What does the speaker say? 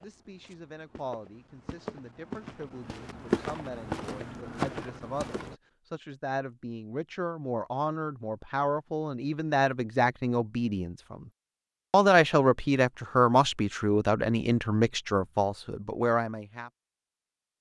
This species of inequality consists in the different privileges which some men enjoy to the prejudice of others, such as that of being richer, more honored, more powerful, and even that of exacting obedience from them. All that I shall repeat after her must be true without any intermixture of falsehood, but where I may happen